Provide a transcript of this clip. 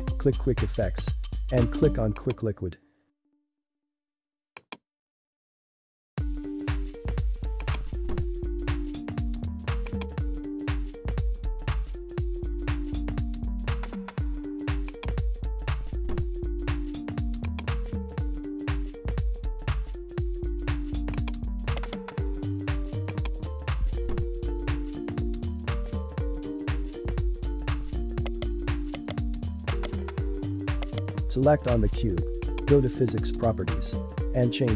click Quick Effects, and click on Quick Liquid. Select on the cube, go to Physics Properties, and change